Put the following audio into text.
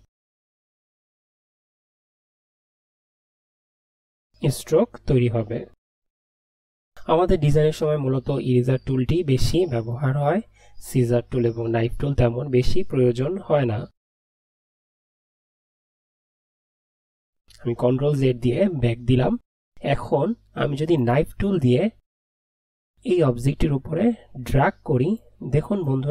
Stroke তৈরি হবে। আমাদের ডিজাইনের সময় মূলত ইরেজার টুলটি বেশি ব্যবহার হয়, সিজার টুল এবং নাইফ টুল তেমন বেশি প্রয়োজন হয় না। আমি কন্ট্রোল জেড দিয়ে ব্যাক দিলাম। এখন আমি যদি নাইফ টুল দিয়ে এই অবজেক্টের উপরে ড্র্যাগ করি, দেখুন বন্ধুরা